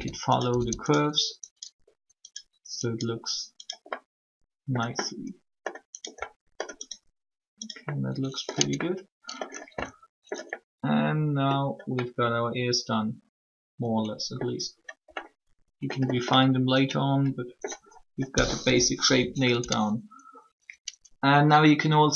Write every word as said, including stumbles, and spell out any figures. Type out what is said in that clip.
can follow the curves so it looks nicely. Okay, that looks pretty good. And now we've got our ears done, more or less at least. You can refine them later on, but we've got the basic shape nailed down. And now you can also